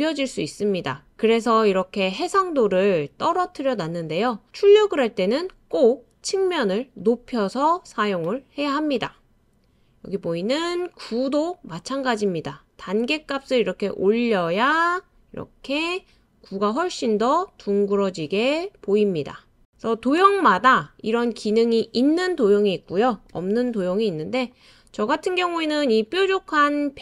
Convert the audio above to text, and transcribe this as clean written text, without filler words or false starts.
보여질 수 있습니다. 그래서 이렇게 해상도를 떨어뜨려 놨는데요. 출력을 할 때는 꼭 측면을 높여서 사용을 해야 합니다. 여기 보이는 9도 마찬가지입니다. 단계값을 이렇게 올려야 이렇게 9가 훨씬 더 둥그러지게 보입니다. 그래서 도형마다 이런 기능이 있는 도형이 있고요. 없는 도형이 있는데 저 같은 경우에는 이 뾰족한